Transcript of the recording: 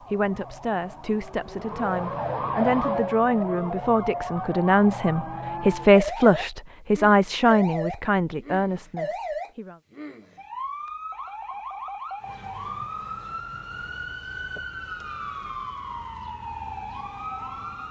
He went upstairs 2 steps at a time, and entered the drawing room before Dixon could announce him, his face flushed, his eyes shining with kindly earnestness.